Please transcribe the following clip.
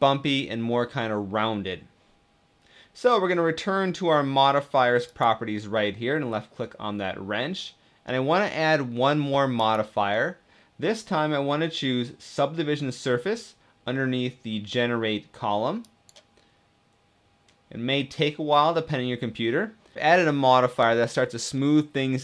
bumpy and more kind of rounded. So we're going to return to our modifiers properties right here and left click on that wrench. And I want to add one more modifier. This time I want to choose subdivision surface underneath the generate column. It may take a while depending on your computer. I've added a modifier that starts to smooth things